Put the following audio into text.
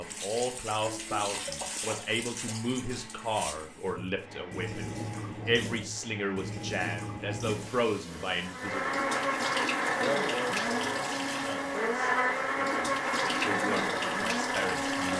all Klaus Baalsson was able to move his car or lift a window. Every slinger was jammed, as though frozen by invisible.